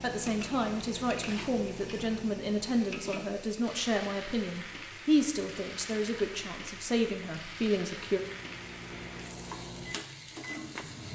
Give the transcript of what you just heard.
At the same time, it is right to inform you that the gentleman in attendance on her does not share my opinion. He still thinks there is a good chance of saving her. Feelings of